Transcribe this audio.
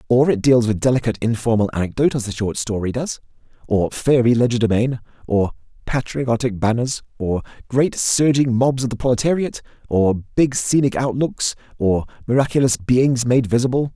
or it deals with delicate informal anecdote as the short story does, or fairy legerdemain, or patriotic banners, or great surging mobs of the proletariat, or big scenic outlooks, or miraculous beings made visible,